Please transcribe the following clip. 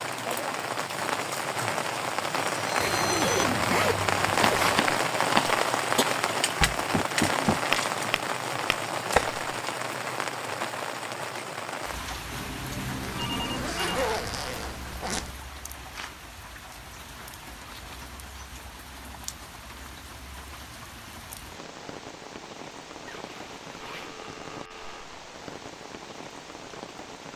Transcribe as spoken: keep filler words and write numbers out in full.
(no speech)